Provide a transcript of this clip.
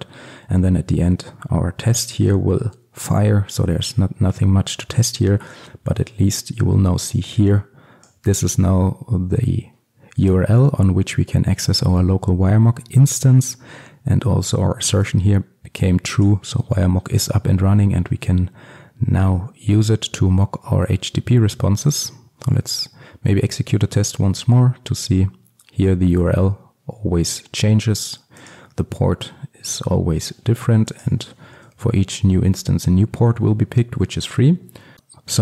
And then at the end, our test here will fire. So there's nothing much to test here, but at least you will now see here, this is now the URL on which we can access our local WireMock instance. And also our assertion here became true. So WireMock is up and running and we can now use it to mock our HTTP responses. So let's maybe execute a test once more to see here the URL always changes. The port is always different, and for each new instance a new port will be picked, which is free.